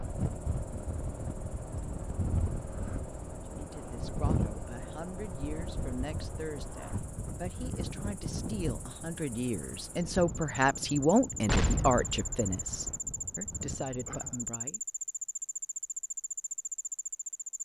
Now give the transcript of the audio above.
To this grotto 100 years from next Thursday. But he is trying to steal 100 years, and so perhaps he won't enter the Arch of Finis, decided Button-Bright.